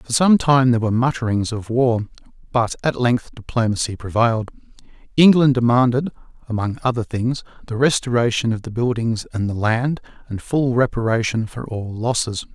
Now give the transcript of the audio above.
For some time there were mutterings of war, but at length diplomacy prevailed. England demanded, among other things, the restoration of the buildings and the land, and full reparation for all losses.